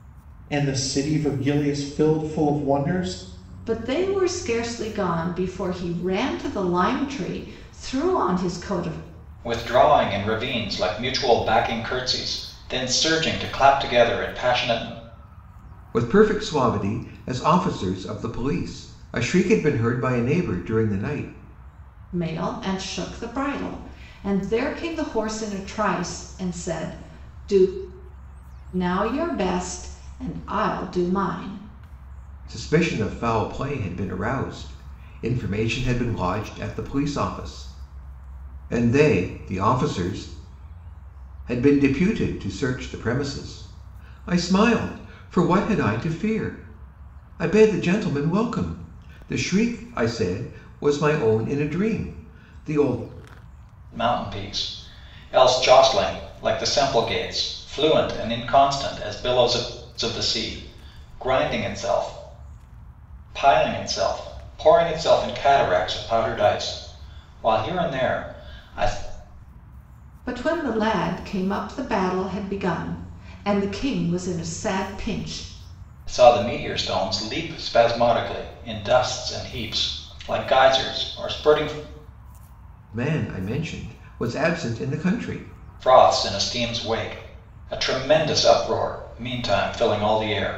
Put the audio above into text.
And the city of Vergilius filled full of wonders? But they were scarcely gone before he ran to the lime tree, threw on his coat of withdrawing in ravines like mutual backing curtsies, then surging to clap together in passionate with perfect suavity as officers of the police. A shriek had been heard by a neighbor during the night. Male, and shook the bridle, and there came the horse in a trice, and said, "Do now your best, and I'll do mine." Suspicion of foul play had been aroused. Information had been lodged at the police office, and they, the officers, had been deputed to search the premises. I smiled, for what had I to fear? I bade the gentleman welcome. The shriek, I said, was my own in a dream. The old mountain peaks, else jostling like the Semple gates, fluent and inconstant as billows of the sea, grinding itself, piling itself, pouring itself in cataracts of powdered ice, while here and there But when the lad came up, the battle had begun, and the king was in a sad pinch. Saw the meteor stones leap spasmodically in dusts and heaps, like geysers, or spurting. Man, I mentioned, was absent in the country. Froths in a steam's wake. A tremendous uproar, meantime filling all the air.